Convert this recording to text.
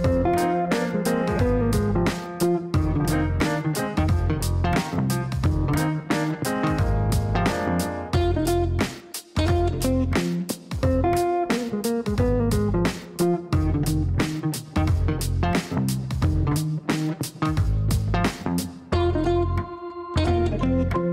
(no speech)